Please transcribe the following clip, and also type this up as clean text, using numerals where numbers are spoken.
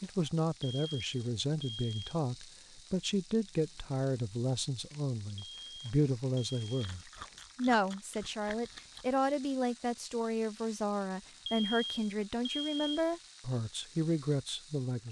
It was not that ever she resented being taught, but she did get tired of lessons only, beautiful as they were. No, said Charlotte. It ought to be like that story of Rosara and her kindred, don't you remember? Parts. He regrets the legacy.